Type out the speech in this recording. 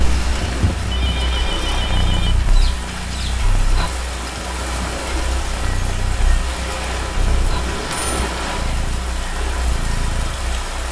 (no speech)